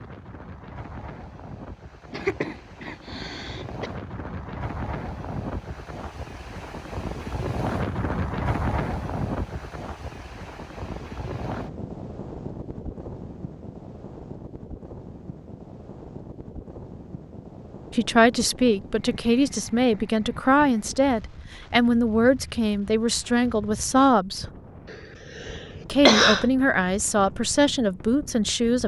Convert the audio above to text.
She tried to speak, but to Katie's dismay began to cry instead, and when the words came, they were strangled with sobs. Katie, opening her eyes, saw a procession of boots and shoes